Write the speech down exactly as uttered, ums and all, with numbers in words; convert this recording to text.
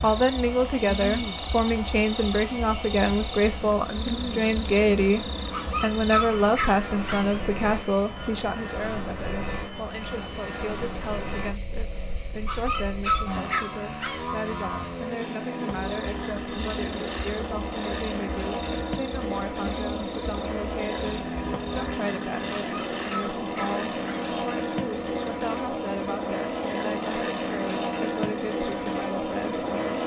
All then mingle together, forming chains and breaking off again with graceful, unconstrained gaiety, and whenever Love passed in front of the castle he shot his arrows at it, while Interest played gilded pellets against it. In short then, mistress housekeeper, that is all, and there is nothing the matter, except whether it was beer, coffee, or vin-ragout. Say no more, Sancho, said Don Quixote at this; don't try to batter it, and listen all, for in truth what thou hast said about death and thy nested crows is but a good proof of what I said.